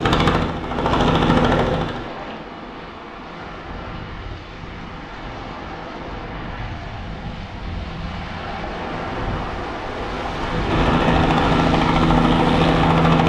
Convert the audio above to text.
(no speech)